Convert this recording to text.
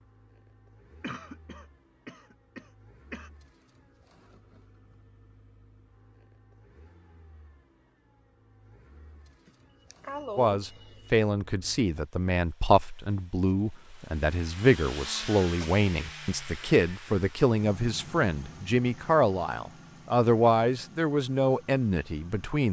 Alô? Was, Phelan could see that the man puffed and blew, and that his vigor was slowly waning. Against the kid for the killing of his friend, Jimmy Carlisle. Otherwise, there was no enmity between